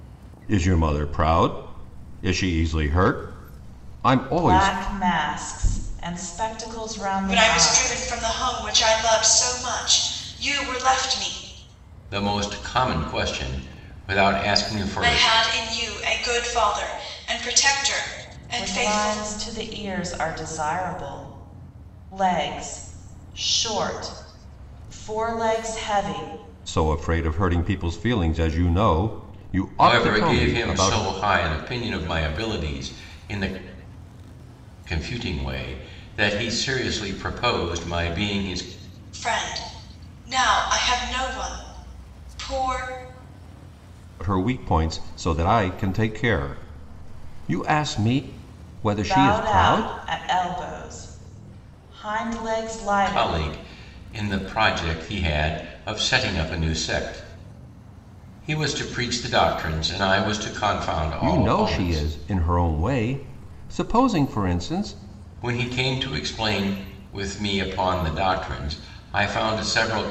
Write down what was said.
Is your mother proud? Is she easily hurt? I'm always... Black masks and spectacles round the eye. When I was driven from the home which I loved so much, you were left me. The most common question, without asking you first. I had in you a good father and protector and faithful. Lines to the ears are desirable. Legs, short. Forelegs heavy. So afraid of hurting people's feelings, as you know, you ought to tell me about... However, I gave him so high an opinion of my abilities in the confuting way that he seriously proposed my being his friend. Now I have no one. Poor... her weak points so that I can take care. You ask me whether she is proud? At elbows. Hind legs lively. Colleague in the project he had of setting up a new sect. He was to preach the doctrines, and I was to confound all. You know she is, in her own way. Supposing, for instance... When he came to explain with me upon the doctrines, I found several